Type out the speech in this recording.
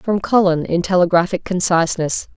From Colin in telegraphic conciseness.